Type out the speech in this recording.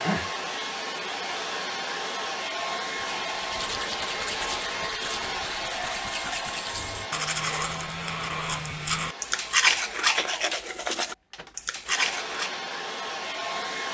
(no speech)